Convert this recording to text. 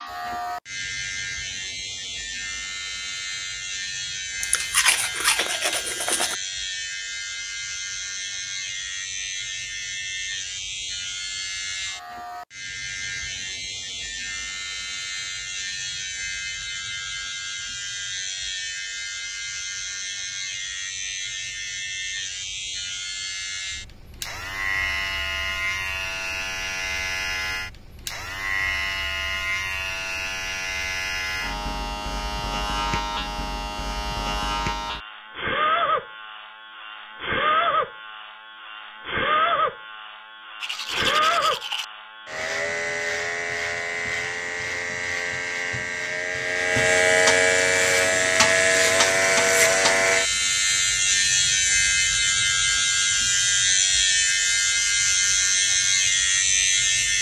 (no speech)